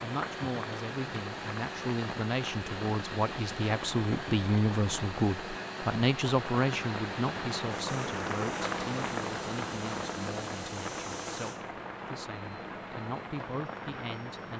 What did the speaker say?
Much more has everything a natural inclination towards what is the absolutely universal good. But nature's operation would not be self-centered were it to tend towards anything else more than to nature itself. The same cannot be both the end and